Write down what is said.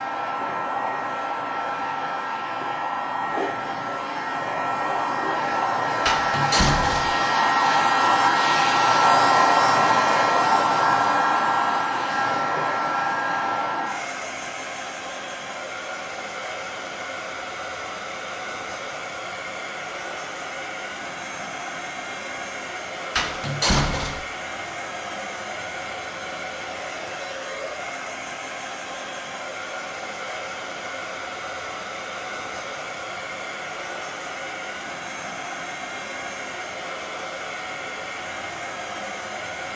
(no speech)